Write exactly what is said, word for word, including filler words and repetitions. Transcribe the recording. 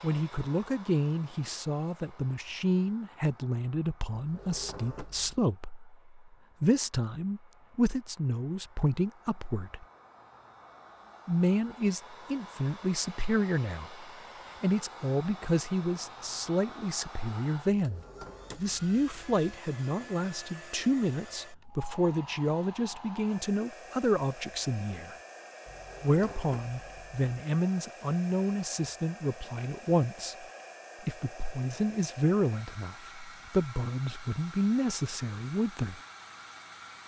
When he could look again, he saw that the machine had landed upon a steep slope, this time with its nose pointing upward. Man is infinitely superior now, and it's all because he was slightly superior then. This new flight had not lasted two minutes before the geologist began to note other objects in the air, whereupon Van Emmon's unknown assistant replied at once, "If the poison is virulent enough, the barbs wouldn't be necessary, would they?"